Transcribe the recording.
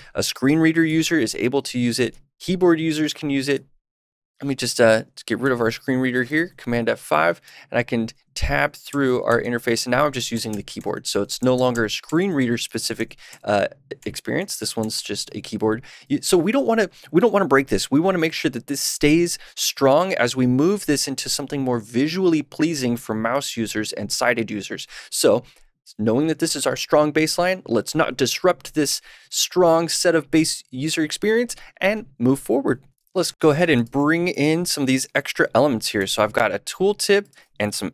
A screen reader user is able to use it. Keyboard users can use it. Let me just get rid of our screen reader here, Command F5, and I can tab through our interface. And now I'm just using the keyboard. So it's no longer a screen reader specific experience. This one's just a keyboard. So we don't want to break this. We want to make sure that this stays strong as we move this into something more visually pleasing for mouse users and sighted users. So knowing that this is our strong baseline, let's not disrupt this strong set of base user experience and move forward. Let's go ahead and bring in some of these extra elements here. So I've got a tooltip and some